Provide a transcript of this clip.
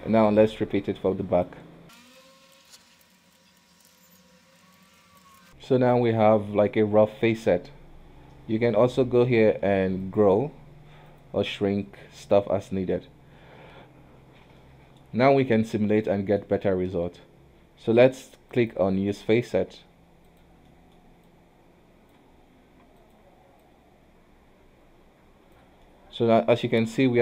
Now let's repeat it for the back. So now we have like a rough facet. You can also go here and grow or shrink stuff as needed. Now we can simulate and get better results. So let's click on use facet. So that, as you can see, we